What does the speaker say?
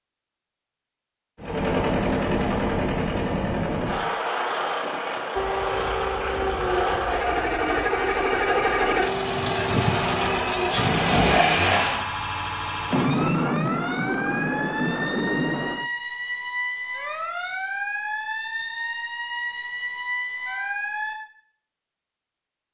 (no speech)